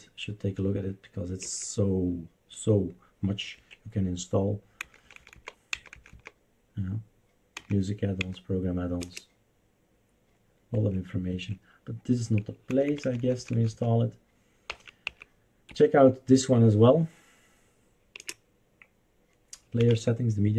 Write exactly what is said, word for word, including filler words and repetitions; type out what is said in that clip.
You should take a look at it because it's so so much you can install. You know, music add-ons, program add-ons, a lot of information. But this is not the place, I guess, to install it. Check out this one as well. Player settings, the media